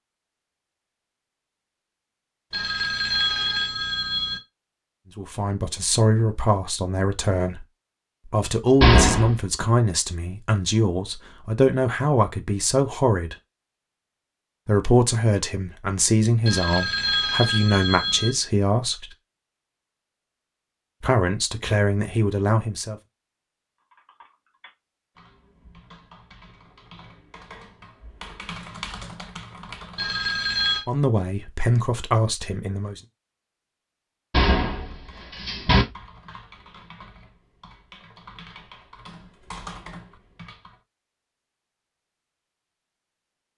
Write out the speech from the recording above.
Will find but a sorry repast on their return. After all Mrs. Mumford's kindness to me, and yours, I don't know how I could be so horrid. The reporter heard him, and seizing his arm, "Have you no matches?" he asked. Clarence, declaring that he would allow himself on the way, Pencroft asked him in the most